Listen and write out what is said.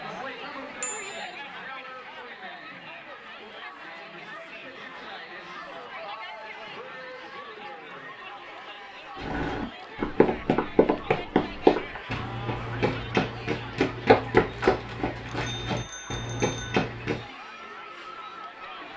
(no speech)